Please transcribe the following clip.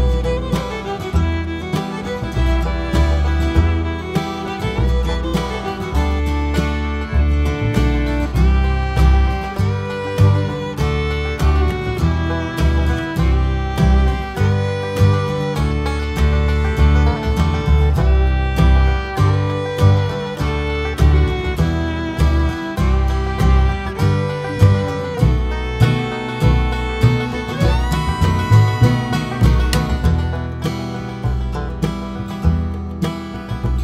(no speech)